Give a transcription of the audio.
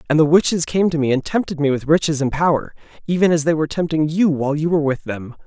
And the witches came to me and tempted me with riches and power, even as they were tempting you while you were with them.